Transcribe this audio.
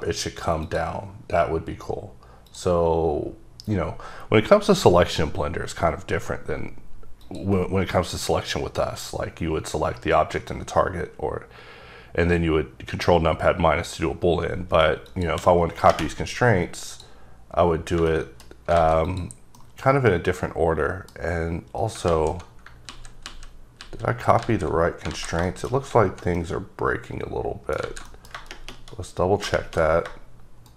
it should come down. That would be cool. So, you know, when it comes to selection in Blender, it's kind of different than when it comes to selection with us. Like, you would select the object and the target, and then you would control numpad minus to do a boolean. But, you know, if I wanted to copy these constraints, I would do it kind of in a different order. And also, did I copy the right constraints? It looks like things are breaking a little bit. Let's double check that.